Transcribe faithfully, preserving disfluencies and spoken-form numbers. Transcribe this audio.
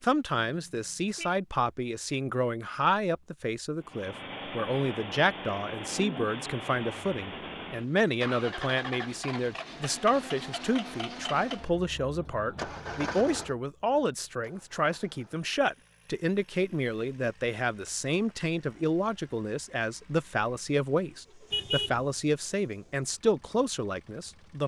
Sometimes this seaside poppy is seen growing high up the face of the cliff, where only the jackdaw and seabirds can find a footing, and many another plant may be seen there. The starfish's tube feet try to pull the shells apart. The oyster, with all its strength, tries to keep them shut, to indicate merely that they have the same taint of illogicalness as the fallacy of waste, the fallacy of saving, and still closer likeness, the